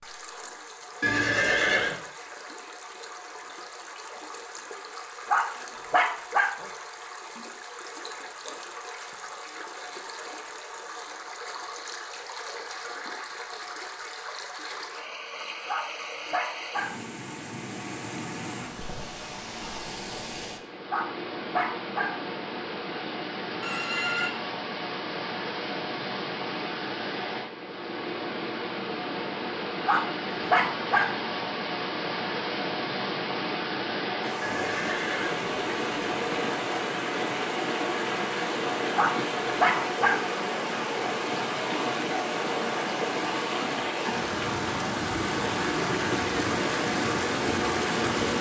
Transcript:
(no speech)